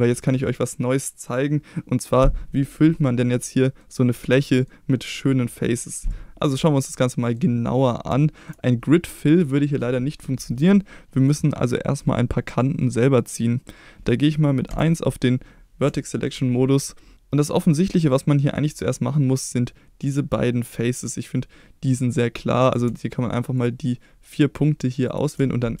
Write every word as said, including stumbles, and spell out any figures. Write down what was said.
Weil jetzt kann ich euch was Neues zeigen, und zwar, wie füllt man denn jetzt hier so eine Fläche mit schönen Faces. Also schauen wir uns das Ganze mal genauer an. Ein Grid Fill würde hier leider nicht funktionieren. Wir müssen also erstmal ein paar Kanten selber ziehen. Da gehe ich mal mit eins auf den Vertex Selection Modus. Und das Offensichtliche, was man hier eigentlich zuerst machen muss, sind diese beiden Faces. Ich finde, die sind sehr klar. Also hier kann man einfach mal die vier Punkte hier auswählen und dann